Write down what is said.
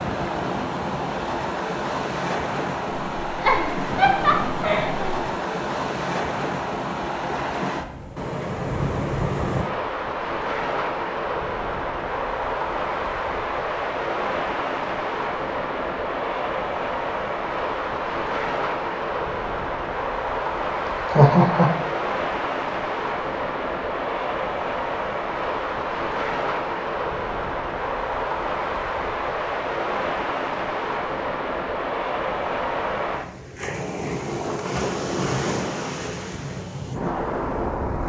(no speech)